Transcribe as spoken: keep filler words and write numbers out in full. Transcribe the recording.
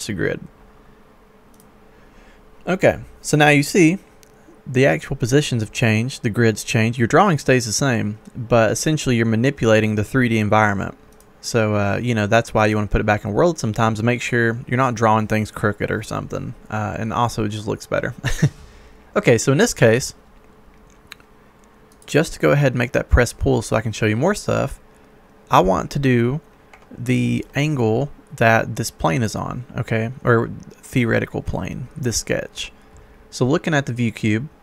to grid. Okay, so now you see the actual positions have changed, the grids change. Your drawing stays the same, but essentially you're manipulating the three D environment. So, uh, you know, that's why you want to put it back in World sometimes to make sure you're not drawing things crooked or something. Uh, and also it just looks better. Okay, so in this case, just to go ahead and make that press pull so I can show you more stuff, I want to do the angle that this plane is on, okay, or theoretical plane, this sketch. So looking at the view cube,